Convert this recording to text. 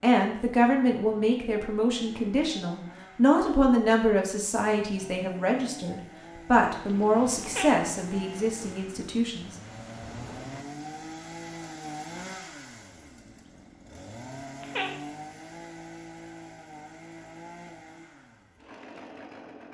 and the government will make their promotion conditional not upon the number of societies they have registered, but the moral success of the existing institutions.